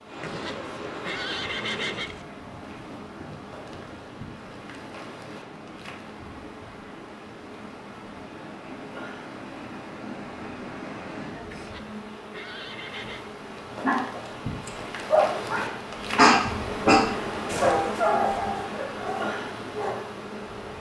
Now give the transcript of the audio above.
(no speech)